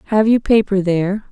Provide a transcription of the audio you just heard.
Have you paper there?